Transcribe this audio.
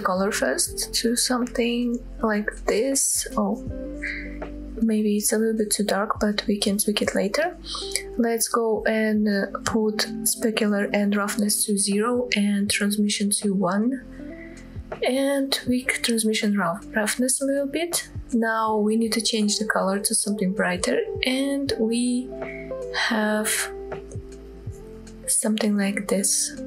color first to something like this. Oh, maybe it's a little bit too dark, but we can tweak it later. Let's go and put specular and roughness to 0 and transmission to 1 and tweak transmission roughness a little bit. Now we need to change the color to something brighter, and we have something like this.